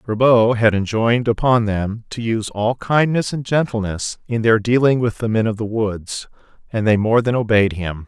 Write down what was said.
Ribault had enjoined upon them to use all kindness and gentleness in their dealing with the men of the woods, and they more than obeyed him.